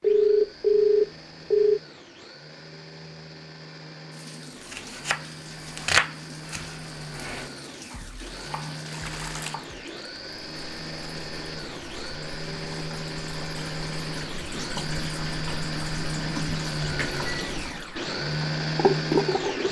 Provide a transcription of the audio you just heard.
(no speech)